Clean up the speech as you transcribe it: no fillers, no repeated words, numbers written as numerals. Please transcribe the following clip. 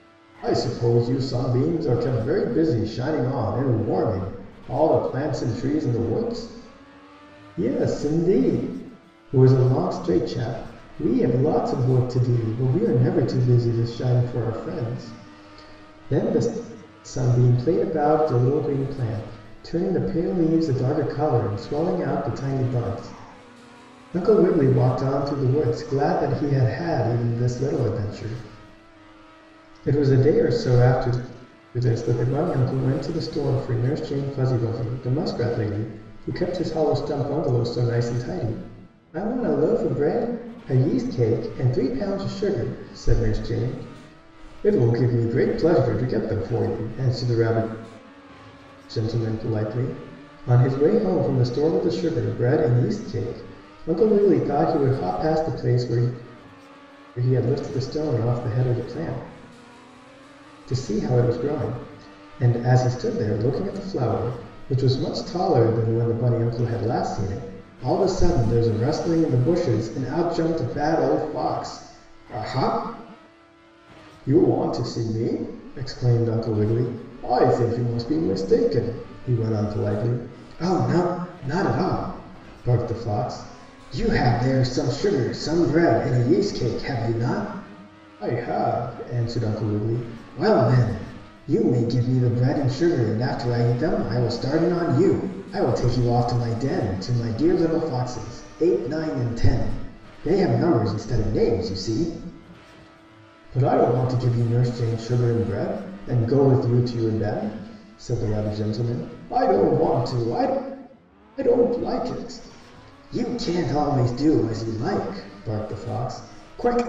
I suppose you sunbeams are kept very busy shining on and warming all the plants and trees in the woods? Yes, indeed. It was a long, straight chap. We have lots of work to do, but we are never too busy to shine for our friends. Then the sunbeam played about the little green plant, turning the pale leaves a darker color and swelling out the tiny buds. Uncle Wiggily walked on through the woods, glad that he had had even this little adventure. It was a day or so after this that the bunny uncle went to the store for Nurse Jane Fuzzy Wuzzy, the muskrat lady, who kept his hollow stump bungalow so nice and tidy. I want a loaf of bread, a yeast cake, and 3 pounds of sugar, said Nurse Jane. It will give me great pleasure to get them for you, answered the rabbit gentleman politely. On his way home from the store with the sugar, bread, and yeast cake, Uncle Wiggily thought he would hop past the place where he had lifted the stone off the head of the plant to see how it was growing. And as he stood there looking at the flower, which was much taller than when the bunny uncle had last seen it, all of a sudden there was a rustling in the bushes, and out jumped a bad old fox. Aha! You want to see me? Exclaimed Uncle Wiggily. I think you must be mistaken, he went on politely. Oh, no, not at all, barked the fox. You have there some sugar, some bread, and a yeast cake, have you not? I have, answered Uncle Wiggily. Well then, you may give me the bread and sugar, and after I eat them, I will start in on you. I will take you off to my den, to my dear little foxes, 8, 9, and 10. They have numbers instead of names, you see. But I don't want to give you Nurse Jane's sugar and bread, and go with you to your den, said the rabbit gentleman. I don't want to. I don't like it. You can't always do as you like, barked the fox. Quick,